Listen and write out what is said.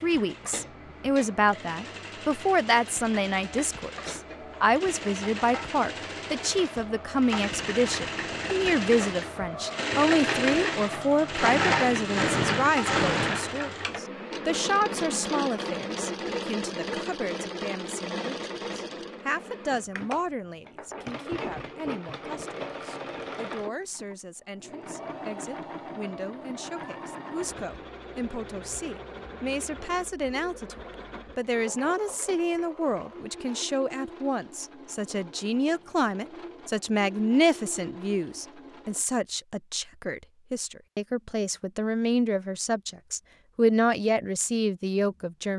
3 weeks. It was about that. Before that Sunday night discourse, I was visited by Clark, the chief of the coming expedition. A mere visit of friendship. Only 3 or 4 private residences rise above 2 stories. The shops are small affairs, akin to the cupboards of Damascene merchants. Half a dozen modern ladies can keep out any more customers. The door serves as entrance, exit, window, and showcase. Cusco, in Potosi, may surpass it in altitude, but there is not a city in the world which can show at once such a genial climate, such magnificent views, and such a checkered history. Take her place with the remainder of her subjects, who had not yet received the yoke of German